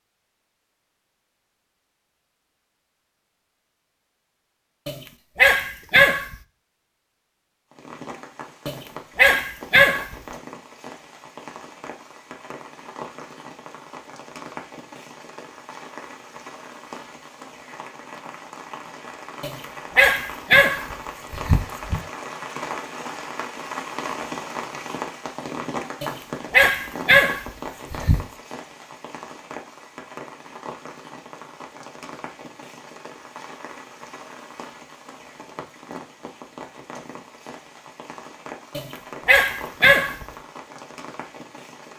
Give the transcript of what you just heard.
(no speech)